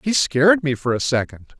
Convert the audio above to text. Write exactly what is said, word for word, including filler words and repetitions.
He scared me for a second.